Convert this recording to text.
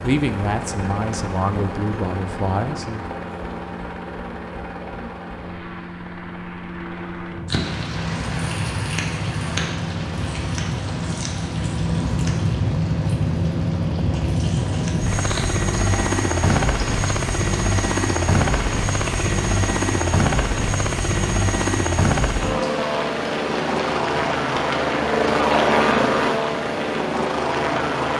leaving rats and mice along with bluebottle flies.